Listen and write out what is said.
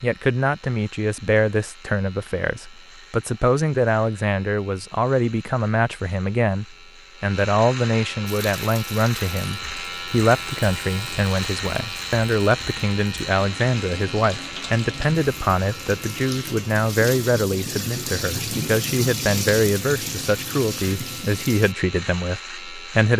Yet could not Demetrius bear this turn of affairs. But supposing that Alexander was already become a match for him again, and that all the nation would at length run to him, he left the country and went his way. Alexander left the kingdom to Alexandra his wife, and depended upon it that the Jews would now very readily submit to her, because she had been very averse to such cruelty as he had treated them with, and had